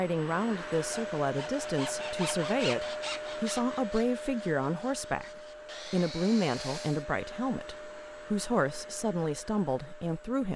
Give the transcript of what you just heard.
Riding round this circle at a distance to survey it, he saw a brave figure on horseback, in a blue mantle and a bright helmet, whose horse suddenly stumbled and threw him